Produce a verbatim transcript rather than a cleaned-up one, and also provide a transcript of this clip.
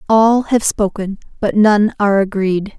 All have spoken, but none are agreed.